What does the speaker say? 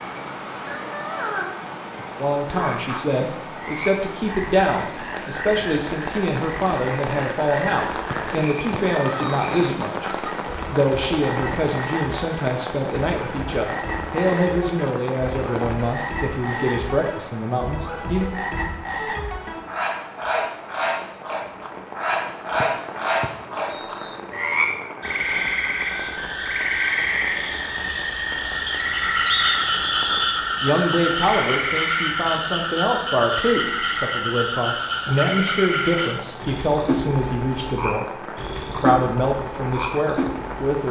Long time, she said, except to keep it down, especially since he and her father had had a falling out, and the two families did not visit much, though she and her cousin June sometimes spent the night with each other. Hale had risen early, as everyone must, if he would get his breakfast in the mountains. Young Dave Tolliver thinks he found something else far, too, chuckled the Red Fox. An atmospheric difference he felt as soon as he reached the door. The crowd had melted from the square, with